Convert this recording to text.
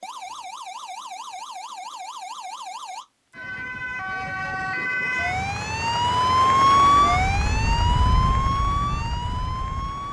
(no speech)